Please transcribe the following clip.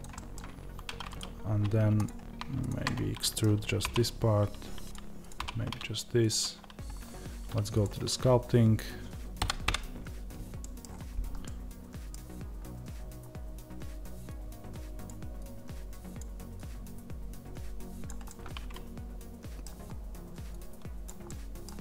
And then maybe extrude just this part, maybe just this. Let's go to the sculpting.